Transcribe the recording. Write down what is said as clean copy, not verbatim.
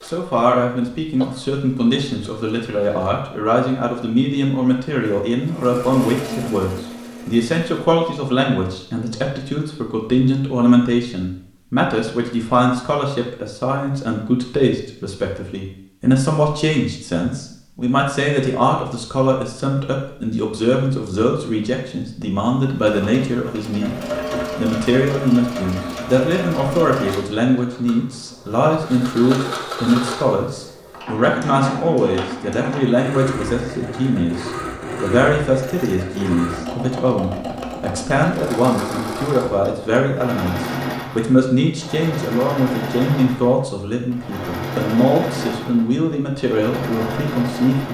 So far I have been speaking of certain conditions of the literary art arising out of the medium or material in or upon which it works. The essential qualities of language and its aptitude for contingent ornamentation. Matters which define scholarship as science and good taste, respectively. In a somewhat changed sense, we might say that the art of the scholar is summed up in the observance of those rejections demanded by the nature of his need, the material he must use. That living authority which language needs lies in truth in its scholars, who recognize always that every language possesses a genius, a very fastidious genius of its own, expand at once and purify its very elements, which must needs change along with the changing thoughts of living people, and mold this unwieldy material to a preconceived